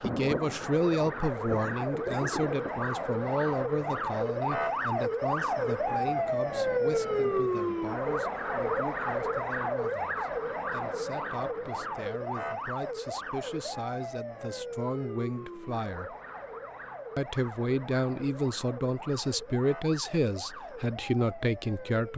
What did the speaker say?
He gave a shrill yelp of warning, answered at once from all over the colony, and at once the playing cubs whisked into their burrows or drew close to their mothers, and sat up to stare with bright suspicious eyes at the strong winged flyer. Might have weighed down even so dauntless a spirit as his, had he not taken care to